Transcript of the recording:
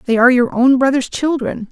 They are your own brother's children.